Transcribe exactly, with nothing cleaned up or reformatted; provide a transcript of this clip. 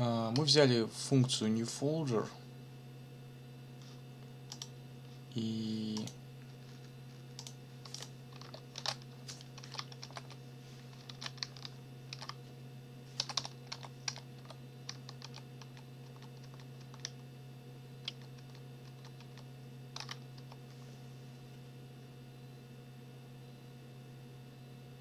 Мы взяли функцию newFolder и